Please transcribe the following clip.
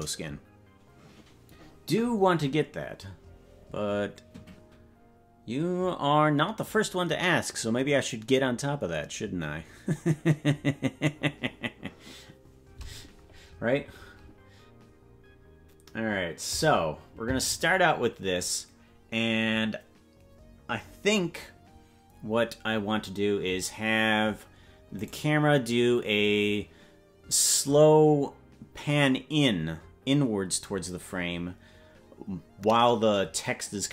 skin. Do want to get that, but you are not the first one to ask, so maybe I should get on top of that, shouldn't I? Right? Alright, so we're going to start out with this, and I think what I want to do is have the camera do a slow pan inwards towards the frame while the text is